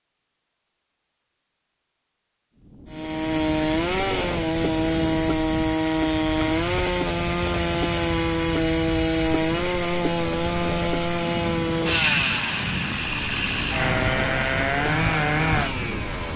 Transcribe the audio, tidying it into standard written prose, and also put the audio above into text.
(no speech)